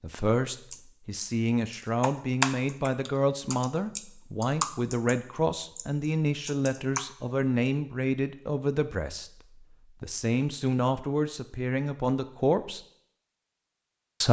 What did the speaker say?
The first is seeing a shroud being made by the girl's mother, white with the red cross and the initial letters of her name braided over the breast. The same soon afterwards appearing upon the corpse.